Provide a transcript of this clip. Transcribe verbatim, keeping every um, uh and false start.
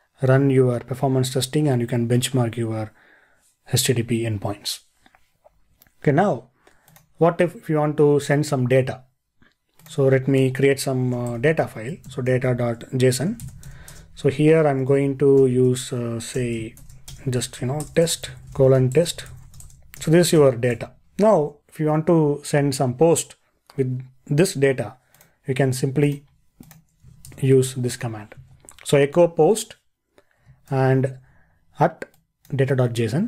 run your performance testing and you can benchmark your H T T P endpoints. Okay, now what if, if you want to send some data? So let me create some uh, data file. So data.json. So here I'm going to use uh, say just you know test colon test. So this is your data. Now if you want to send some post with this data, you can simply use this command. So echo post and at data.json.